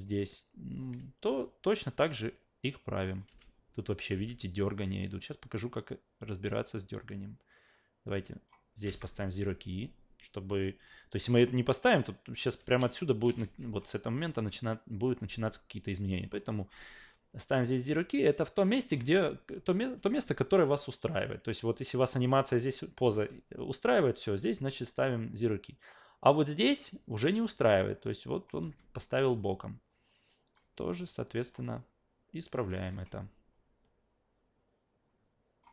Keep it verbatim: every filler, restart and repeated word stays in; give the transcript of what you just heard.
здесь, то точно так же их правим. Тут вообще, видите, дергания идут. Сейчас покажу, как разбираться с дерганием. Давайте здесь поставим zero key, чтобы... То есть, если мы это не поставим, то сейчас прямо отсюда будет, вот с этого момента начинать, будут начинаться какие-то изменения. Поэтому ставим здесь zero key. Это в том месте, где... То, то место, которое вас устраивает. То есть, вот если вас анимация здесь, поза устраивает, все, здесь, значит, ставим zero key. А вот здесь уже не устраивает. То есть, вот он поставил боком. Тоже, соответственно, исправляем это.